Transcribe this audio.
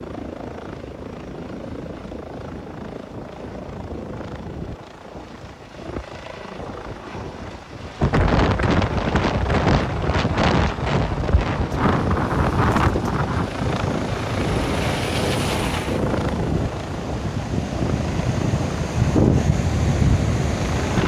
(no speech)